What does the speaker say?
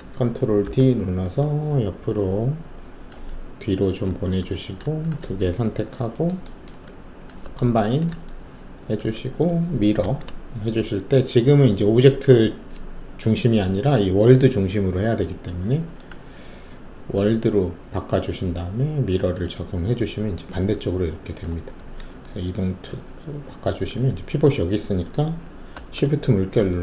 컨트롤 D 눌러서 옆으로 뒤로 좀 보내주시고 2개 선택하고 컴바인 해주시고 미러 해주실 때 지금은 이제 오브젝트 중심이 아니라 이 월드 중심으로 해야 되기 때문에 월드로 바꿔주신 다음에 미러를 적용해 주시면 이제 반대쪽으로 이렇게 됩니다. 그래서 이동 투로 바꿔주시면 이제 피봇이 여기 있으니까 Shift 물결